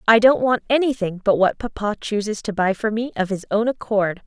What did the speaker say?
I don't want anything but what Papa chooses to buy for me of his own accord.